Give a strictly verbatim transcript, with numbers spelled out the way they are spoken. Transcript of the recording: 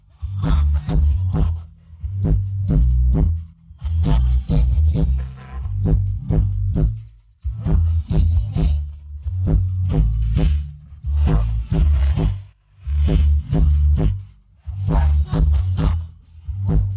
(no speech)